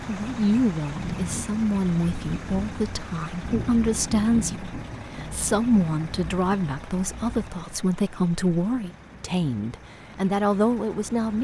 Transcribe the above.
What you want is someone with you all the time who understands you. Someone to drive back those other thoughts when they come to worry, tamed, and that although it was not me,